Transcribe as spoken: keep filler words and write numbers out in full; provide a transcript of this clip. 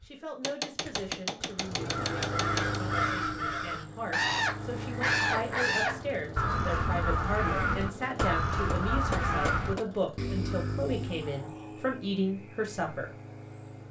She felt no disposition to renew her animated conversation with Fanny Hart, so she went quietly upstairs to their private parlor and sat down to amuse herself with a book until Chloe came in from eating her supper.